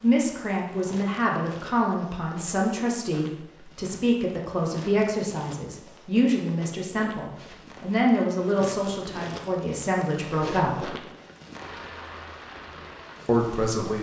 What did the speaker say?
Miss Cramp was in the habit of calling upon some trustee to speak at the close of the exercises, usually Mr. Semple, and then there was a little social time before the assemblage broke up. Presently